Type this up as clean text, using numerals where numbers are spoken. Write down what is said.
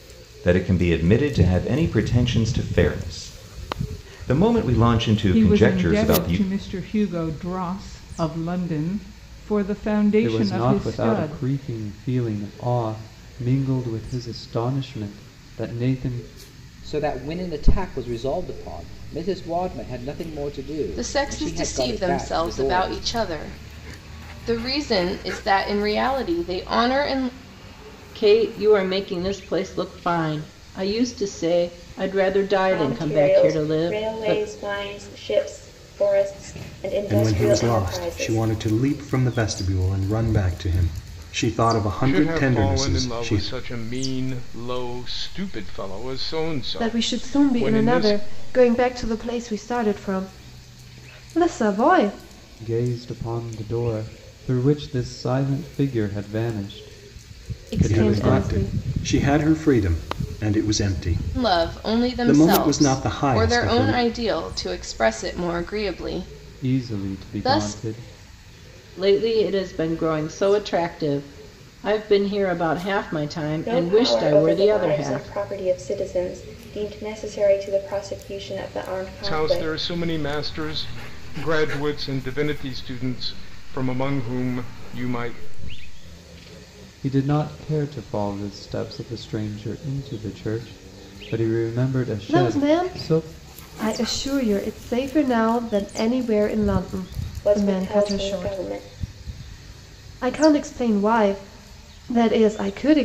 that it can be admitted to have any pretensions to fairness. The moment we launch into conjectures about the... He was indebted to Mr. Hugo Dross of London for the foundation of his stud. It was not without a creeping feeling of awe mingled with his astonishment that Nathan... So that when an attack was resolved upon, Mrs. Wadman had nothing more to do. The sexes deceive themselves about each other. The reason is that in reality they honor and... Kate, you are making this place look fine. I used to say I'd rather die than come back here to live. Railways, mines, ships, forests, and industrial enterprises. And when he was lost, she wanted to leap from the vestibule and run back to him. She thought of 100 tendernesses. Should have fallen in love with such a mean, low, stupid fellow as so-and-so. That we should soon be in another, going back to the place we started from. Le Savoy! Gazed upon the door, through which this silent figure had vanished. It had neglected. She had her freedom, and it was empty. Love only themselves, the moment was not the highest, or their own ideal, to express it more agreeably. Easily to be daunted. Lately it has been growing so attractive. I've been here about half my time and wished I were the other half. Property of citizens deemed necessary to the prosecution of the armed conflict. House there are so many masters, graduates, and divinity students, from among whom you might... He did not care to follow the steps of the stranger into the church, but he remembered a shed. Those, ma'am? So I assure you, it's safer now than anywhere in London. The man cut her short. I can't explain why. That is, I could